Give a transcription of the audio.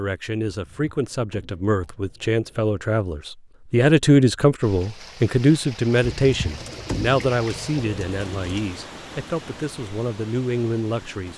Erection is a frequent subject of mirth with chance fellow travelers. The attitude is comfortable and conducive to meditation. Now that I was seated and at my ease, I felt that this was one of the New England luxuries